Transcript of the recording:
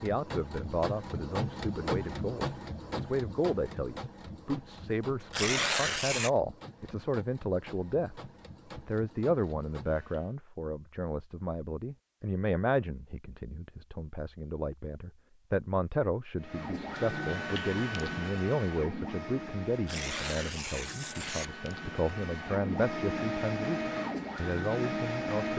He ought to have been bought off with his own stupid weight of gold. His weight of gold, I tell you. Boots, saber, spurs, cocked hat and all. It's a sort of intellectual death. There is the other one in the background for a journalist of my ability. And you may imagine," he continued, his tone passing into light banter, "that Montero, should he be successful, would get even with me in the only way such a brute can get even with a man of intelligence who condescends to call him a grand bestia 3 times a week. It has always been our